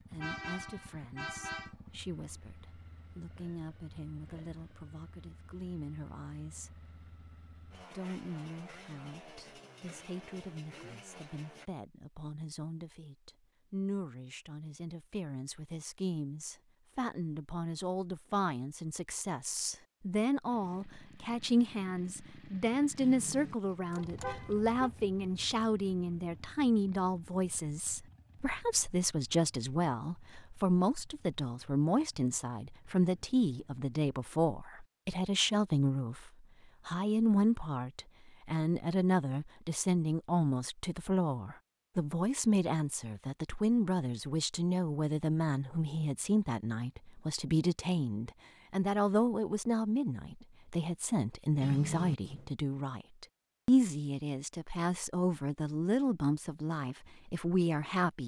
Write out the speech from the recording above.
And as to friends, she whispered, looking up at him with a little provocative gleam in her eyes. Don't you know, Count, his hatred of Nicholas had been fed upon his own defeat, nourished on his interference with his schemes, fattened upon his old defiance and success. Then all, catching hands, danced in a circle around it, laughing and shouting in their tiny doll voices. Perhaps this was just as well, for most of the dolls were moist inside from the tea of the day before. It had a shelving roof, high in one part, and at another descending almost to the floor. The voice made answer that the twin brothers wished to know whether the man whom he had seen that night was to be detained, and that although it was now midnight, they had sent in their anxiety to do right. Easy it is to pass over the little bumps of life if we are happy